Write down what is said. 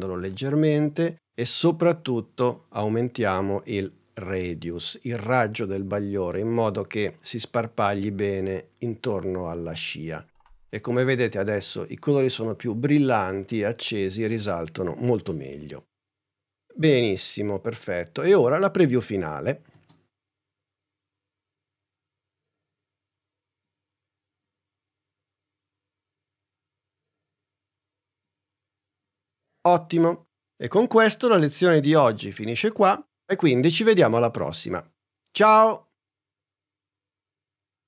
leggermente e soprattutto aumentiamo il radius, il raggio del bagliore, in modo che si sparpagli bene intorno alla scia. E come vedete adesso i colori sono più brillanti, accesi e risaltano molto meglio. Benissimo, perfetto. E ora la preview finale. Ottimo. E con questo la lezione di oggi finisce qua e quindi ci vediamo alla prossima. Ciao!